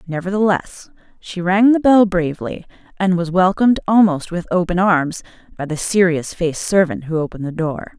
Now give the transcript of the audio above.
Nevertheless, she rang the bell bravely, and was welcomed almost with open arms by the serious-faced servant who opened the door.